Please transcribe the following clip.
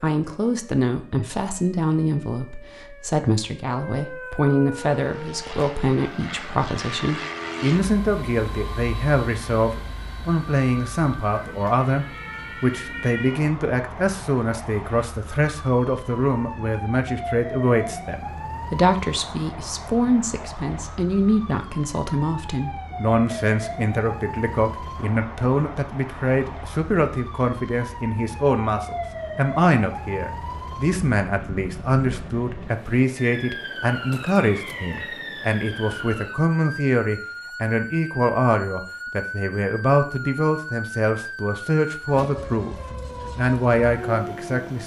I enclosed the note and fastened down the envelope, said Mr. Galloway, pointing the feather of his quill pen at each proposition. Innocent or guilty, they have resolved on playing some part or other, which they begin to act as soon as they cross the threshold of the room where the magistrate awaits them. The doctor's fee is 4 and 6pence, and you need not consult him often. Nonsense, interrupted Lecoq, in a tone that betrayed superlative confidence in his own muscles. Am I not here? This man at least understood, appreciated, and encouraged him, and it was with a common theory and an equal ardor that they were about to devote themselves to a search for the truth. And why I can't exactly